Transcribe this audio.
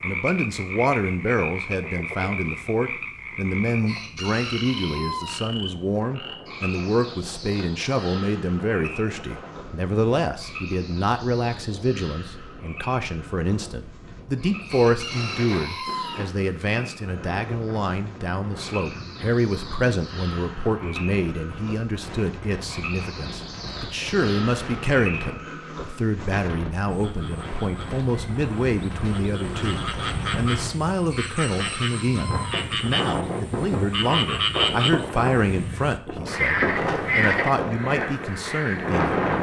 An abundance of water in barrels had been found in the fort, and the men drank it eagerly as the sun was warm and the work with spade and shovel made them very thirsty. Nevertheless, he did not relax his vigilance and caution for an instant. The deep forest endured as they advanced in a diagonal line down the slope. Harry was present when the report was made, and he understood its significance. It surely must be Carrington. The third battery now opened at a point almost midway between the other two, and the smile of the colonel came again. Now it lingered longer. "I heard firing in front," he said, "and I thought you might be concerned in it."